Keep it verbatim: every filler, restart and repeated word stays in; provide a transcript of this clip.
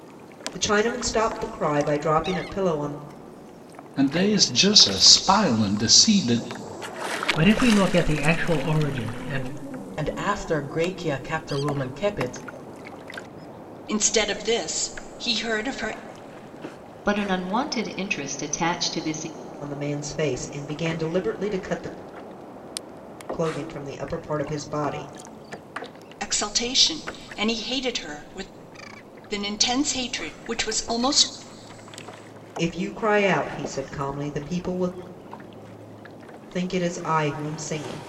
The Chinaman stopped the cry by dropping a pillow on. And there is just a spiraling deceit. But if we look at the actual origin and and after Gracia Captorum and Cepit, instead of this, he heard of her. But an unwanted interest attached to this on the man's face and began deliberately to cut the clothing from the upper part of his body. Exultation, and he hated her with an intense hatred which was almost... If you cry out, he said calmly, the people will think it is I who am singing.